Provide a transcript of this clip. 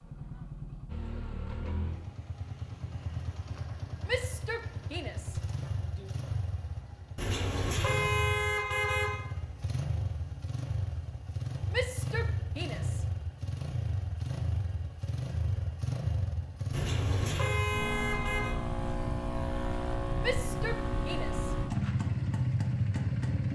Mr. Penis. Mr. Penis. Mr. Penis.